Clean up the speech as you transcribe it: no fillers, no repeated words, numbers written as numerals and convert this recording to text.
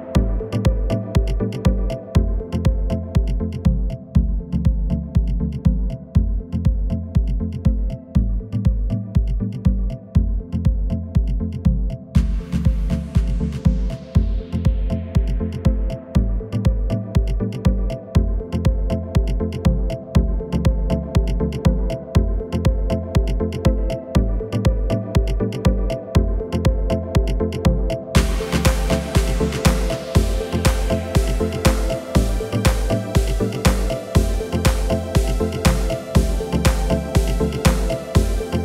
(no speech)